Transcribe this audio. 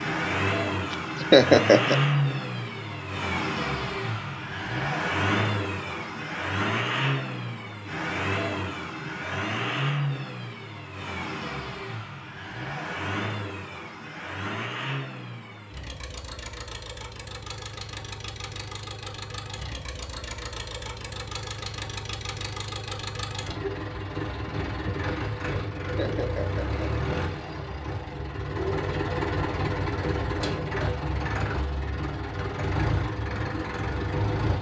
(no speech)